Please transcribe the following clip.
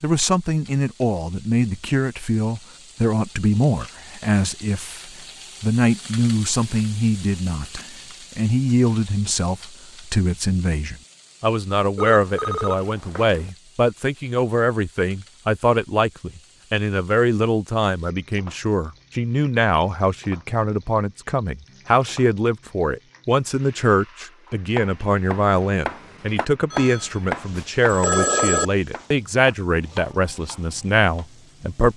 There was something in it all that made the curate feel there ought to be more, as if the knight knew something he did not, and he yielded himself to its invasion. I was not aware of it until I went away, but thinking over everything, I thought it likely, and in a very little time I became sure. She knew now how she had counted upon its coming, how she had lived for it. Once in the church, again upon your violin. And he took up the instrument from the chair on which she had laid it. He exaggerated that restlessness now, and